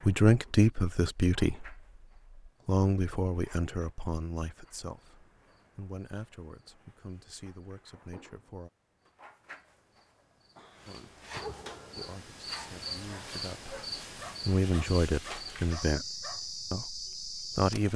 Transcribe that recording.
We drink deep of this beauty, long before we enter upon life itself, and when afterwards we come to see the works of nature for the artists have moved it up, and we've enjoyed it in advance. No, not even